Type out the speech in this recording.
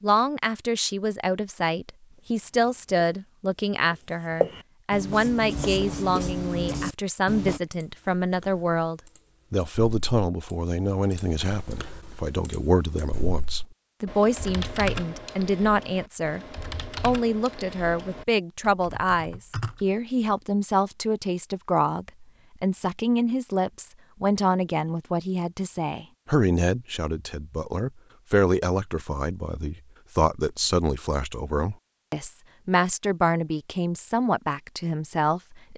Long after she was out of sight, he still stood, looking after her, as one might gaze longingly after some visitant from another world. They'll fill the tunnel before they know anything has happened, if I don't get word to them at once. The boy seemed frightened and did not answer, only looked at her with big, troubled eyes. Here he helped himself to a taste of grog, and sucking in his lips, went on again with what he had to say. "Hurry, Ned," shouted Ted Butler, fairly electrified by the thought that suddenly flashed over him. Yes, Master Barnaby came somewhat back to himself,